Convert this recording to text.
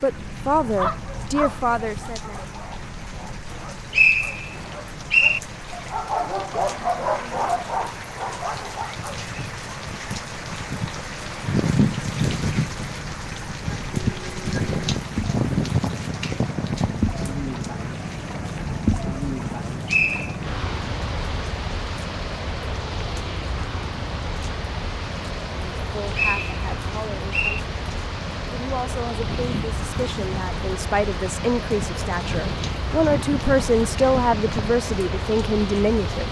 But Father, dear Father, said Mary. Also has a painful suspicion that, in spite of this increase of stature, 1 or 2 persons still have the perversity to think him diminutive.